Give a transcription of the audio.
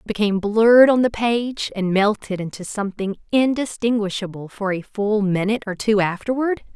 became blurred on the page and melted into something indistinguishable for a full minute or two afterward?